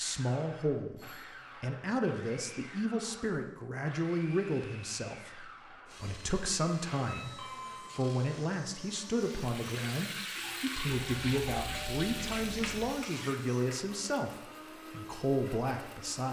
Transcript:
small hole, and out of this the evil spirit gradually wriggled himself. But it took some time, for when at last he stood upon the ground, he proved to be about 3 times as large as Virgilius himself, and coal black besides.